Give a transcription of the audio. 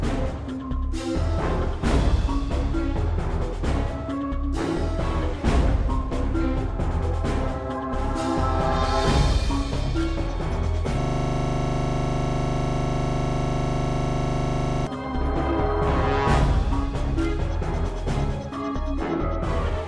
(no speech)